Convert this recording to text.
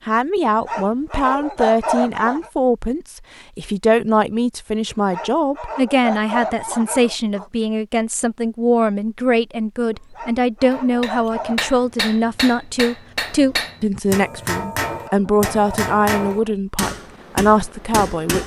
Hand me out £1.13 and 4p if you don't like me to finish my job. Again, I had that sensation of being against something warm and great and good, and I don't know how I controlled it enough not to into the next room and brought out an iron and wooden pipe and asked the cowboy which